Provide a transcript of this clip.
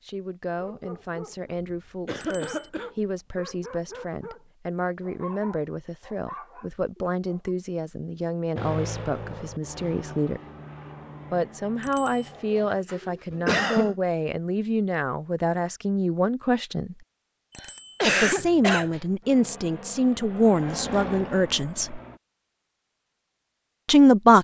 She would go and find Sir Andrew Ffoulkes first. He was Percy's best friend, and Marguerite remembered with a thrill with what blind enthusiasm the young man always spoke of his mysterious leader. "But somehow I feel as if I could not go away and leave you now without asking you one question." At the same moment an instinct seemed to warn the struggling urchins. Touching the box